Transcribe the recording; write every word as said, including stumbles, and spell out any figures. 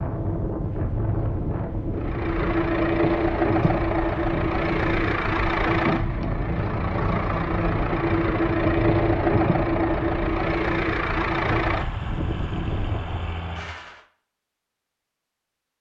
(no speech)